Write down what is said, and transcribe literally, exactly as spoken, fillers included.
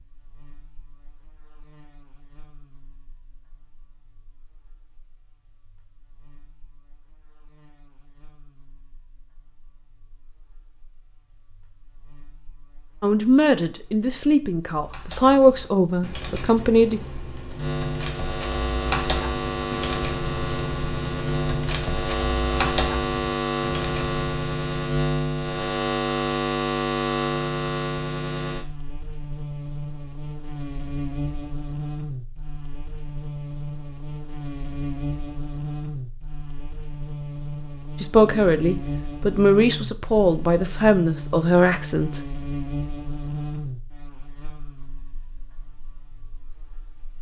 Found murdered in the sleeping car. The fireworks over. The company de- She spoke hurriedly, but Maurice was appalled by the firmness of her accent.